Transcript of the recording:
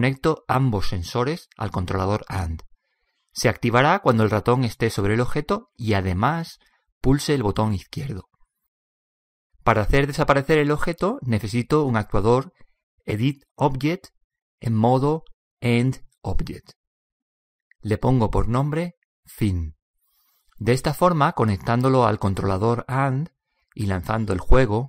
Conecto ambos sensores al controlador AND. Se activará cuando el ratón esté sobre el objeto y además pulse el botón izquierdo. Para hacer desaparecer el objeto necesito un actuador Edit Object en modo End Object. Le pongo por nombre Fin. De esta forma, conectándolo al controlador AND y lanzando el juego